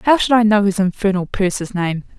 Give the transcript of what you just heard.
How should I know his infernal purse's name?